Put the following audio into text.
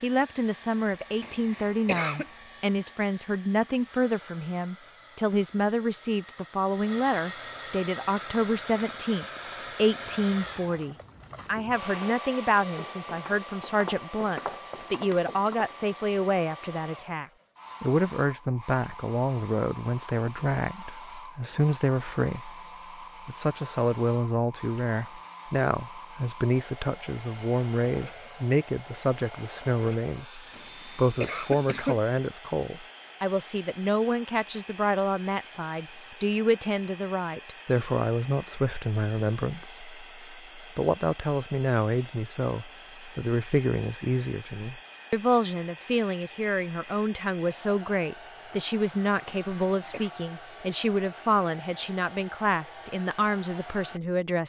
He left in the summer of 1839, and his friends heard nothing further from him till his mother received the following letter, dated October 17, 1840. "I have heard nothing about him since I heard from Sergeant Blunt that you had all got safely away after that attack." It would have urged them back along the road whence they were dragged, as soon as they were free, but such a solid will is all too rare. Now, as beneath the touches of warm rays, naked the subject of the snow remains, both of its former color and its cold. "I will see that no one catches the bridle on that side. Do you attend to the right." Therefore I was not swift in my remembrance. But what thou tellest me now aids me so, that the refiguring is easier to me. The revulsion of feeling at hearing her own tongue was so great that she was not capable of speaking, and she would have fallen had she not been clasped in the arms of the person who addressed